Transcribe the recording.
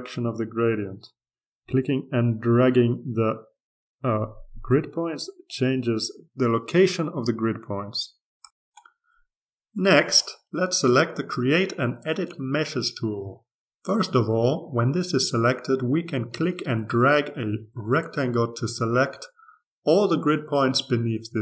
direction of the gradient. Clicking and dragging the grid points changes the location of the grid points. Next, let's select the Create and Edit Meshes tool. First of all, when this is selected, we can click and drag a rectangle to select all the grid points beneath this